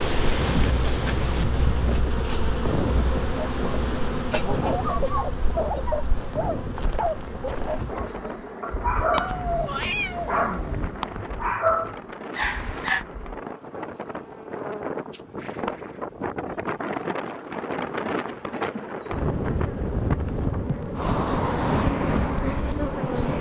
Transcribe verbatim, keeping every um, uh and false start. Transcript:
(no speech)